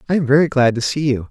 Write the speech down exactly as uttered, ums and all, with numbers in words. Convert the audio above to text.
I am very glad to see you.